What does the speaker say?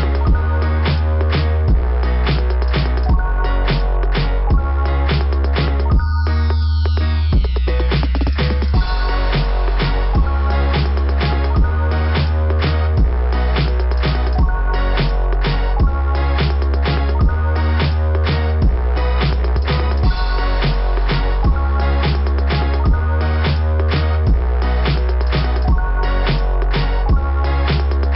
(no speech)